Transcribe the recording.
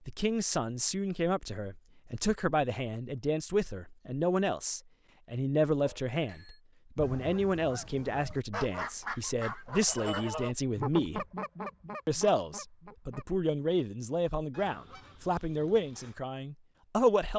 The King's son soon came up to her, and took her by the hand and danced with her, and no one else, and he never left her hand. But when anyone else came to ask her to dance, he said, "This lady is dancing with me. Yourselves." But the poor young ravens lay upon the ground, flapping their wings and crying, "Oh, what help